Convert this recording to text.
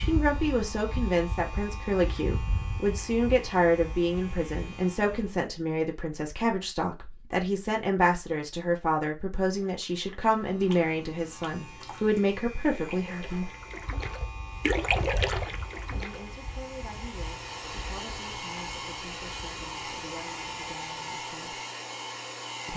King Grumpy was so convinced that Prince Curlicue would soon get tired of being in prison and so consent to marry the Princess Cabbage Stalk that he sent ambassadors to her father proposing that she should come and be married to his son, who would make her perfectly happy. And he answered firmly that he would. He called up the attendants of the Princess Sandwich to the wedding that was to be done on the next night.